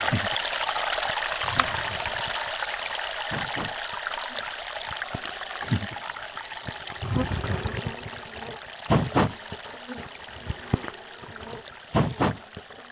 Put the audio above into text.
(no speech)